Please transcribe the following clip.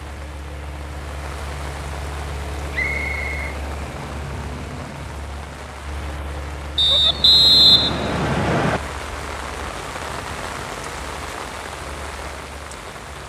(no speech)